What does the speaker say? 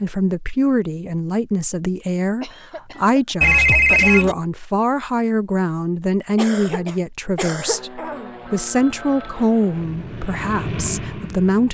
and from the purity and lightness of the air, I judged that we were on far higher ground than any we had yet traversed. The central comb, perhaps, of the mountain